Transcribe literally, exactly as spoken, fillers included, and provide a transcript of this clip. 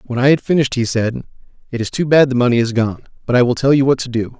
When I had finished, he said, "It is too bad the money is gone, but I will tell you what to do.